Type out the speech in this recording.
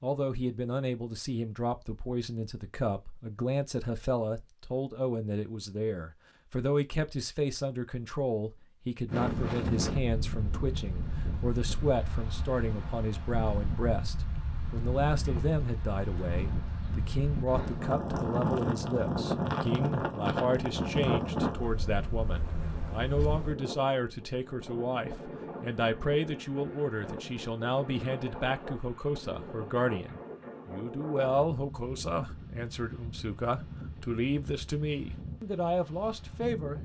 Although he had been unable to see him drop the poison into the cup, a glance at Hafela told Owen that it was there. For though he kept his face under control, he could not prevent his hands from twitching, or the sweat from starting upon his brow and breast. When the last of them had died away, the king brought the cup to the level of his lips. "King, my heart has changed towards that woman. I no longer desire to take her to wife, and I pray that you will order that she shall now be handed back to Hokosa, her guardian." "You do well, Hokosa," answered Umsuka, "to leave this to me." "That I have lost favor